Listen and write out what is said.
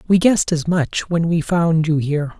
We guessed as much when we found you here.